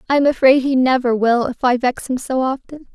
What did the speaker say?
I'm afraid he never will if I vex him so often.